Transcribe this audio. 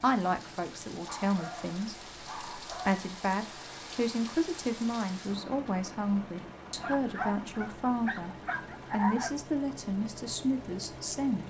I like folks that will tell me things," added Bab, whose inquisitive mind was always hungry. "I've heard about your father, and this is the letter Mr. Smithers sent."